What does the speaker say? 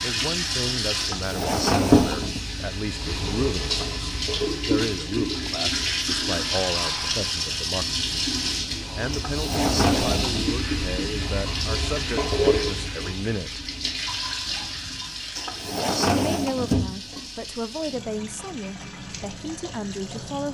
There's one thing that's the matter with Seawater, at least with the ruling class. There is a ruling class, despite all our professions of democracy. And the penalty sea pilots will pay is that our subjects watch us every minute. She made no reply, but to avoid obeying Sonia, beckoned to Andrew to follow